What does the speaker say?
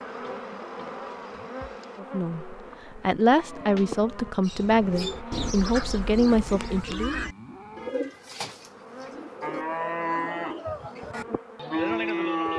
No. At last, I resolved to come to Baghdad, in hopes of getting myself introduced.